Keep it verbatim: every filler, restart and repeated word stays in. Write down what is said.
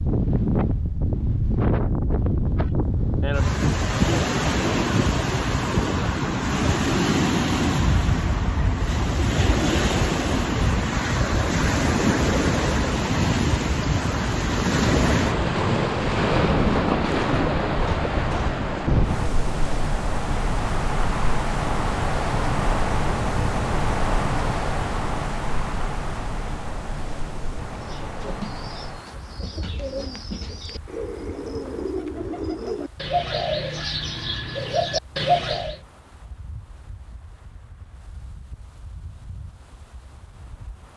Ayan.